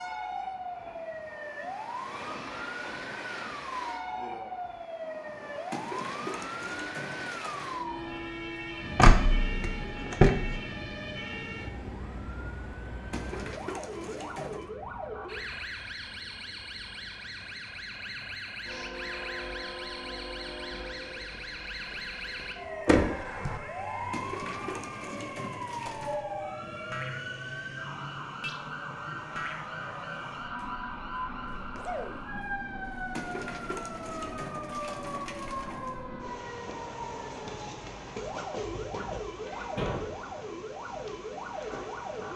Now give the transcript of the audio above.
(no speech)